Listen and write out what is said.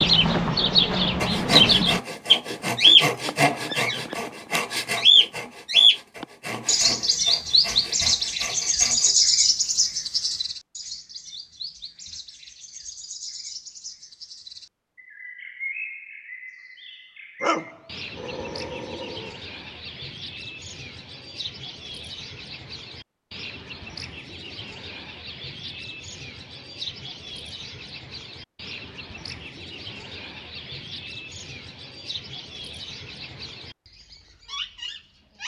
(no speech)